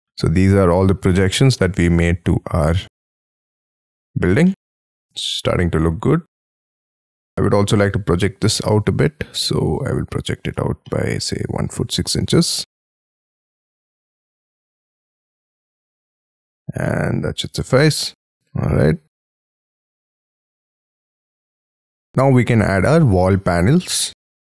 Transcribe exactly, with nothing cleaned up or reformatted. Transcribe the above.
So these are all the projections that we made to our building. It's starting to look good. I would also like to project this out a bit. So I will project it out by say one foot six inches. And that should suffice. All right. Now we can add our wall panels.